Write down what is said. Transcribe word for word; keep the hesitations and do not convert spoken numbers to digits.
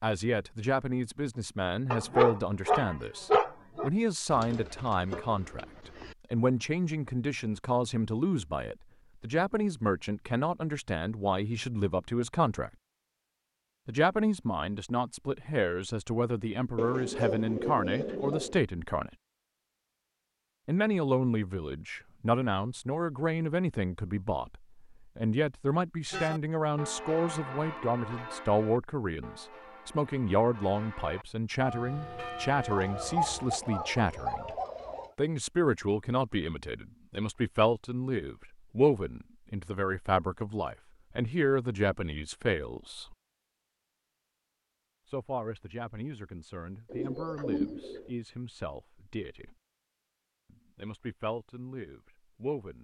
As yet, the Japanese businessman has failed to understand this. When he has signed a time contract, and when changing conditions cause him to lose by it, the Japanese merchant cannot understand why he should live up to his contract. The Japanese mind does not split hairs as to whether the emperor is heaven incarnate or the state incarnate. In many a lonely village, not an ounce nor a grain of anything could be bought, and yet there might be standing around scores of white-garmented, stalwart Koreans, smoking yard-long pipes and chattering, chattering, ceaselessly chattering. Things spiritual cannot be imitated. They must be felt and lived, woven into the very fabric of life. And here the Japanese fails. So far as the Japanese are concerned, the emperor lives, is himself deity. They must be felt and lived, woven